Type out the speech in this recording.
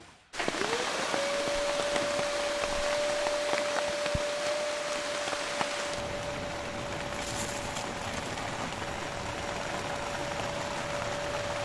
(no speech)